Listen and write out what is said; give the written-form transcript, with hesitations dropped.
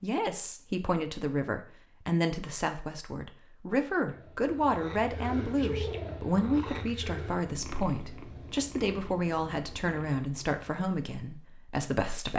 Yes, he pointed to the river, and then to the southwestward. River, good water, red and blue. But when we had reached our farthest point, just the day before we all had to turn around and start for home again, as the best of